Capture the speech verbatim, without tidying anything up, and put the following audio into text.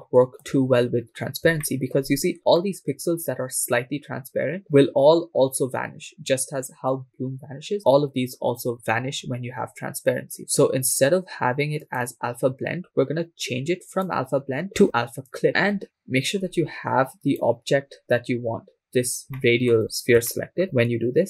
work too well with transparency, because you see all these pixels that are slightly transparent will all also vanish. Just as how bloom vanishes, all of these also vanish when you have transparency. So instead of having it as alpha blend, we're going to change it from alpha blend to alpha clip, and make sure that you have the object that you want, this radial sphere, selected when you do this.